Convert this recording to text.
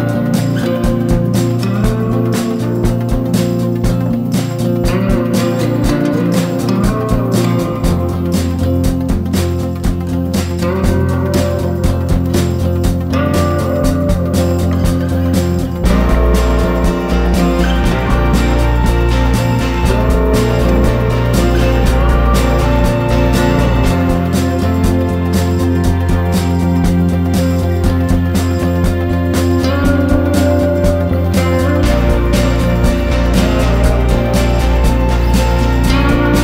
(no speech)